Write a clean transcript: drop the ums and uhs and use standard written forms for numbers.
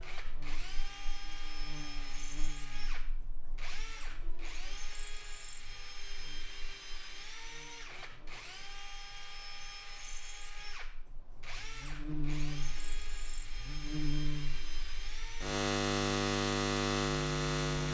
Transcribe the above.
(no speech)